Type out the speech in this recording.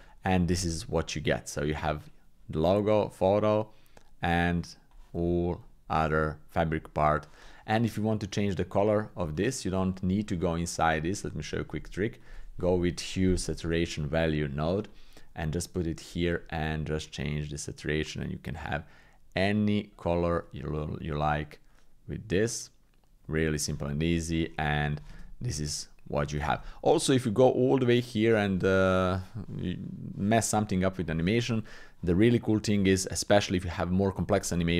and this is what you get. So you have the logo, photo, and all other fabric part. And if you want to change the color of this, you don't need to go inside this. Let me show you a quick trick. Go with hue saturation value node and just put it here and just change the saturation, and you can have any color you like with this. Really simple and easy, and this is what you have. Also, if you go all the way here and mess something up with animation, the really cool thing is, especially if you have more complex animation,